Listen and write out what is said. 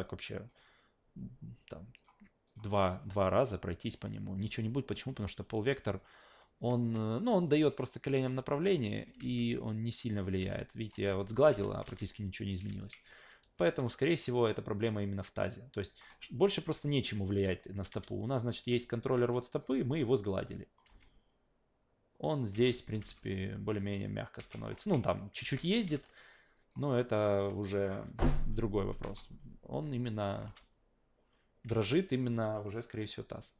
Так вообще там два раза пройтись по нему. Ничего не будет. Почему? Потому что полвектор, он дает просто коленям направление, и он не сильно влияет. Видите, я вот сгладил, а практически ничего не изменилось. Поэтому, скорее всего, эта проблема именно в тазе. То есть больше просто нечему влиять на стопу. У нас, значит, есть контроллер вот стопы, мы его сгладили. Он здесь, в принципе, более-менее мягко становится. Ну, там чуть-чуть ездит, но это уже другой вопрос. Он именно дрожит, именно уже, скорее всего, таз.